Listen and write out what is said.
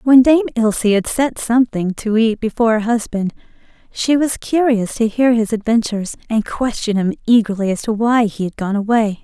When Dame Ilse had set something to eat before her husband, she was curious to hear his adventures and questioned him eagerly as to why he had gone away.